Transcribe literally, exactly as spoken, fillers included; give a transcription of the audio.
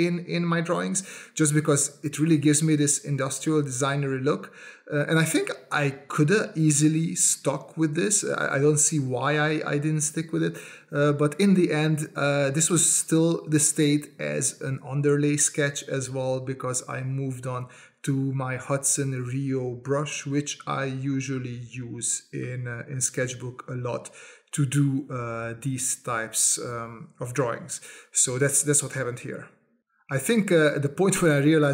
in, in my drawings, just because it really gives me this industrial designery look. Uh, and I think I could have easily stuck with this. I, I don't see why I, I didn't stick with it. Uh, but in the end, uh, this was still the state as an underlay sketch as well, because I moved on to my Hudson Rio brush, which I usually use in, uh, in Sketchbook a lot to do uh, these types um, of drawings. So that's, that's what happened here. I think uh, at the point when I realized